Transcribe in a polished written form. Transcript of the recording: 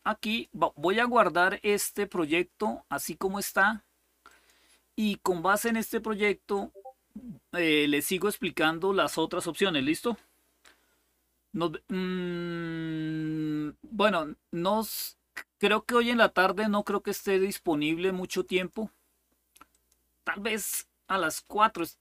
Aquí voy a guardar este proyecto así como está. Y con base en este proyecto les sigo explicando las otras opciones. ¿Listo? Bueno, creo que hoy en la tarde no creo que esté disponible mucho tiempo. Tal vez a las 4